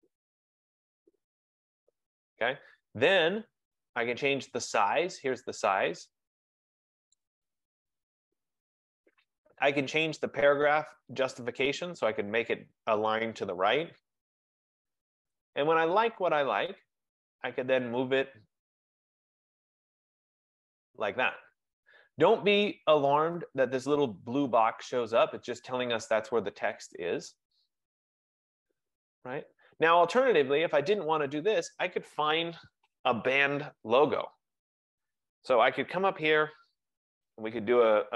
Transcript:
Okay, then I can change the size. Here's the size. I can change the paragraph justification, so I can make it align to the right. And when I like what I like, I could then move it like that. Don't be alarmed that this little blue box shows up. It's just telling us that's where the text is, right? Now, alternatively, if I didn't want to do this, I could find a band logo. So I could come up here, and we could do a